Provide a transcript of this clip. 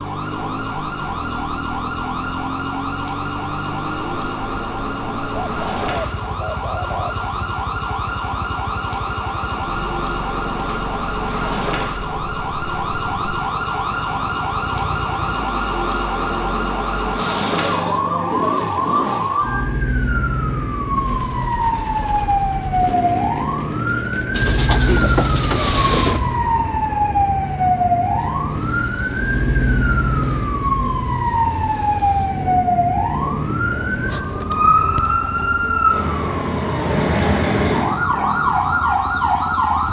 (no speech)